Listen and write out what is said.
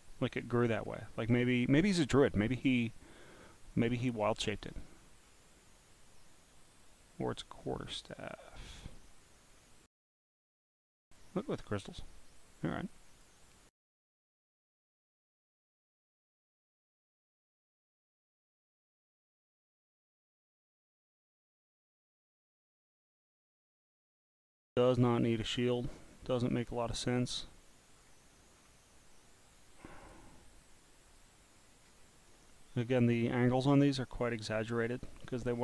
like it grew that way. Like maybe he's a druid. Maybe he wild shaped it. Or it's a quarterstaff. Look with crystals. All right. Does not need a shield. Doesn't make a lot of sense. Again, the angles on these are quite exaggerated because they